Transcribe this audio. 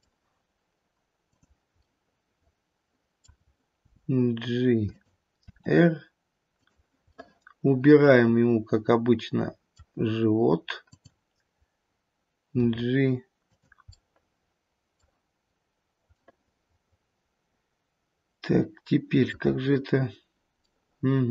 GR. Убираем ему, как обычно, живот. G. Так, теперь, как же это...